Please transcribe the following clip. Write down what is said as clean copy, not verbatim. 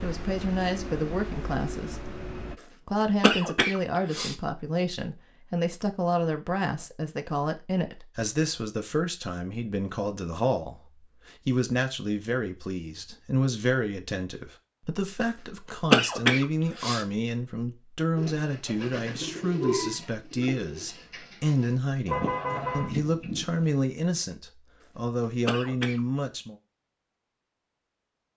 It was patronized by the working classes. Cloudhampton's a purely artisan population, and they stuck a lot of their brass, as they call it, in it. As this was the first time he'd been called to the Hall, he was naturally very pleased, and was very attentive. But the fact of Coniston leaving the army, and from Durham's attitude, I shrewdly suspect he is, and in hiding. And he looked charmingly innocent, although he already knew much more.